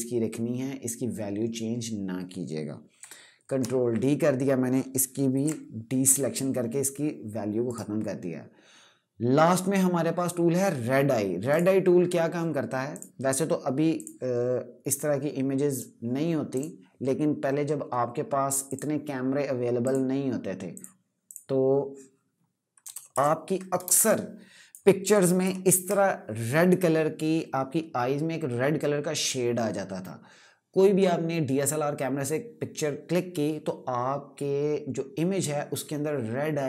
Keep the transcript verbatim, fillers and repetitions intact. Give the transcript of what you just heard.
इसकी रखनी है, इसकी वैल्यू चेंज ना कीजिएगा। कंट्रोल डी कर दिया मैंने, इसकी भी डी सिलेक्शन करके इसकी वैल्यू को ख़त्म कर दिया। लास्ट में हमारे पास टूल है red I. Red I tool क्या काम करता है, वैसे तो अभी इस तरह की इमेजेस नहीं होती, लेकिन पहले जब आपके पास इतने कैमरे अवेलेबल नहीं होते थे तो आपकी अक्सर पिक्चर्स में इस तरह रेड कलर की, आपकी आईज में एक रेड कलर का शेड आ जाता था। कोई भी आपने डी एस एल आर कैमरे से पिक्चर क्लिक की तो आपके जो इमेज है उसके अंदर रेड